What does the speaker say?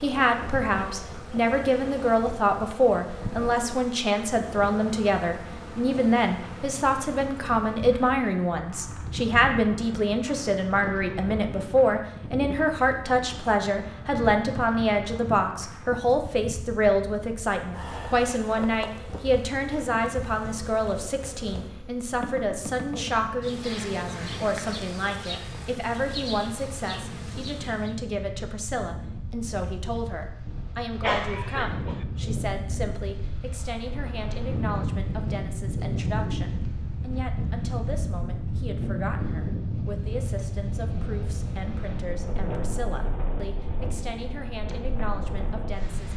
He had, perhaps, never given the girl a thought before, unless when chance had thrown them together, and even then his thoughts had been common, admiring ones. She had been deeply interested in Marguerite a minute before, and in her heart-touched pleasure had leant upon the edge of the box, her whole face thrilled with excitement. Twice in one night he had turned his eyes upon this girl of 16 and suffered a sudden shock of enthusiasm, or something like it. If ever he won success, he determined to give it to Priscilla, and so he told her. "I am glad you've come," she said simply, extending her hand in acknowledgement of Dennis's introduction. And yet, until this moment, he had forgotten her. With the assistance of proofs and printers and Priscilla, extending her hand in acknowledgement of Dennis's